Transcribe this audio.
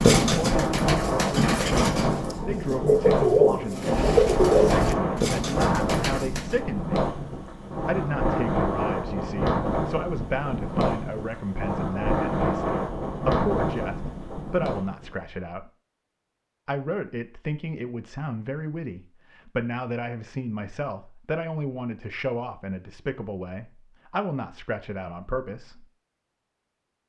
They drove me to convulsions. That's how they sickened me. I did not take the bribes, you see, so I was bound to find a recompense in that at least. A poor jest, but I will not scratch it out. I wrote it thinking it would sound very witty, but now that I have seen myself that I only wanted to show off in a despicable way, I will not scratch it out on purpose.